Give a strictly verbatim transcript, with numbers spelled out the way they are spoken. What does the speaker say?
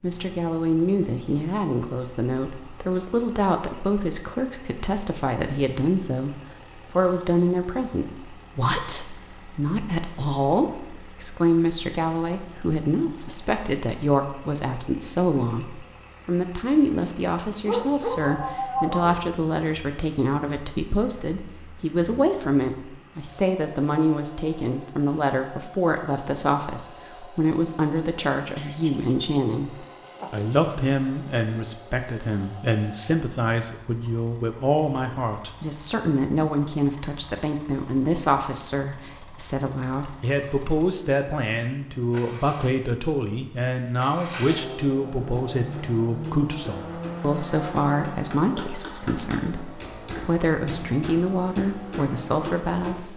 Mister Galloway knew that he had enclosed the note. There was little doubt that both his clerks could testify that he had done so, for it was done in their presence. "What! Not at all?" exclaimed Mister Galloway, who had not suspected that Yorke was absent so long. "From the time you left the office yourself, sir, until after the letters were taken out of it to be posted, he was away from it. I say that the money was taken from the letter before it left this office, when it was under the charge of you and Channing." "I loved him and respected him, and sympathize with you with all my heart." "It is certain that no one can have touched the bank note in this office, sir," he said aloud. He had proposed that plan to Barclay de Tolly, and now wished to propose it to Kutúzov. Well, so far as my case was concerned, whether it was drinking the water or the sulphur baths,